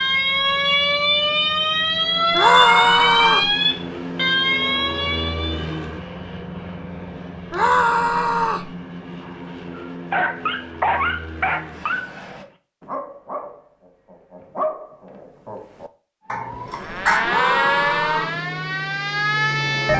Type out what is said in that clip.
(no speech)